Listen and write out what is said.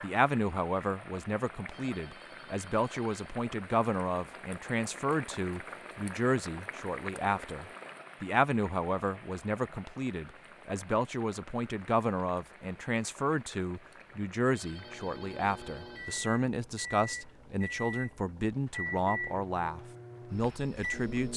The avenue, however, was never completed, as Belcher was appointed governor of and transferred to New Jersey shortly after. The avenue, however, was never completed, as Belcher was appointed governor of and transferred to New Jersey shortly after. The sermon is discussed and the children forbidden to romp or laugh. Milton attributes